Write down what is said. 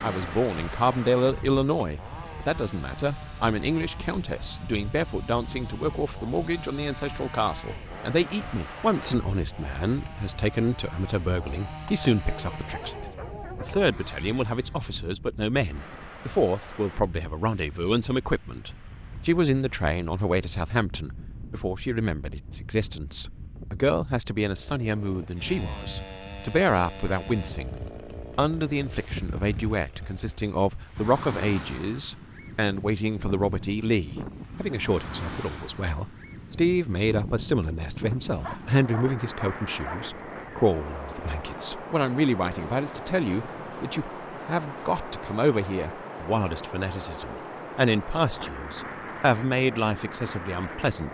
I was born in Carbondale, Illinois, but that doesn't matter. I'm an English countess doing barefoot dancing to work off the mortgage on the ancestral castle, and they eat me. Once an honest man has taken to amateur burgling, he soon picks up the tricks of it. The 3rd Battalion will have its officers but no men. The 4th will probably have a rendezvous and some equipment. She was in the train on her way to Southampton before she remembered its existence. A girl has to be in a sunnier mood than she was to bear up without wincing under the infliction of a duet consisting of The Rock of Ages and Waiting for the Robert E. Lee. Having assured himself that all was well, Steve made up a similar nest for himself, and removing his coat and shoes, crawled under the blankets. What I'm really writing about is to tell you that you have got to come over here. The wildest fanaticism, and in past years, have made life excessively unpleasant